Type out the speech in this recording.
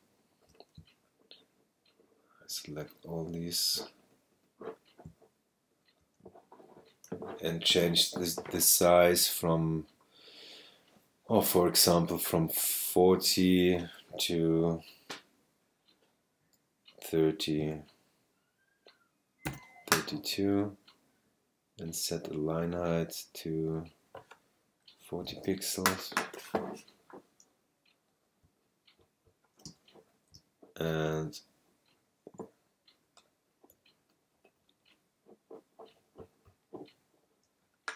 I select all these and change this size from, for example, from 40 to 30, 32, and set the line height to 40 pixels. And